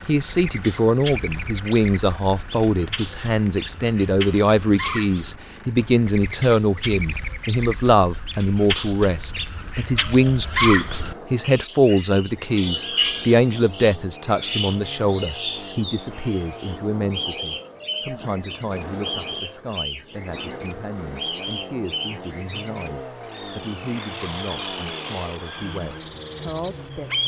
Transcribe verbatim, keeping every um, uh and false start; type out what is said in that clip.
He is seated before an organ. His wings are half folded, his hands extended over the ivory keys. He begins an eternal hymn, the hymn of love and immortal rest. But his wings droop. His head falls over the keys. The angel of death has touched him on the shoulder. He disappears into immensity. From time to time he looked up at the sky, then at his companion, and tears glittered in his eyes. But he heeded them not and smiled as he wept. Towards death